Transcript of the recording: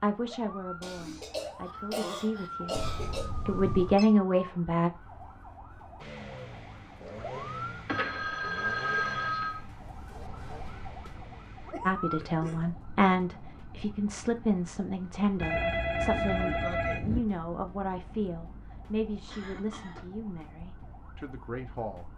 I wish I were a boy. I'd go to sea with you. It would be getting away from bad. Happy to tell one. And if you can slip in something tender, something, you know, of what I feel, maybe she would listen to you, Mary. To the great hall.